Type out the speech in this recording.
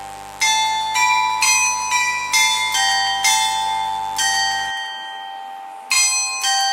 (no speech)